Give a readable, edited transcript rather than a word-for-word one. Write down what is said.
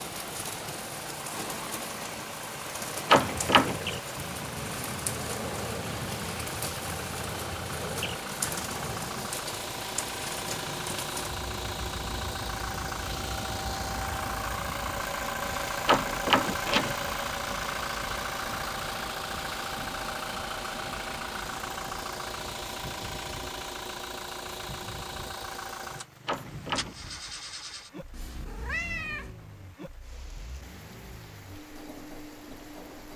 (no speech)